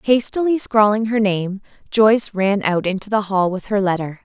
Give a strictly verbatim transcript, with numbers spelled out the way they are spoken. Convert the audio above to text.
Hastily scrawling her name, Joyce ran out into the hall with her letter.